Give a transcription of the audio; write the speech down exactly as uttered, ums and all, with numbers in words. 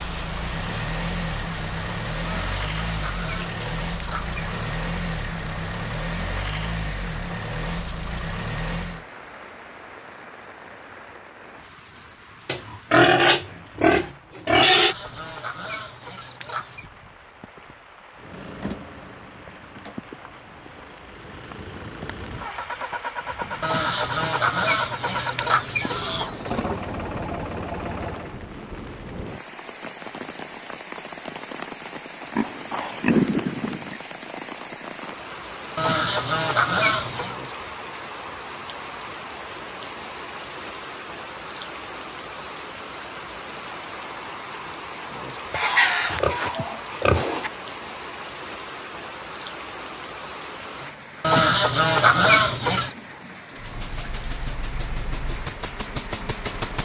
(no speech)